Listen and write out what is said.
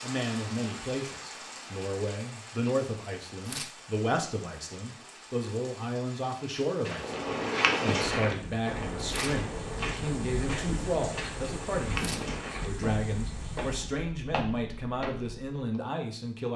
a man of many places. Norway, the north of Iceland, the west of Iceland, those little islands off the shore of Iceland. When he started back in the spring, the king gave him 2 thralls as a parting gift, or dragons, or strange men might come out of this inland ice and kill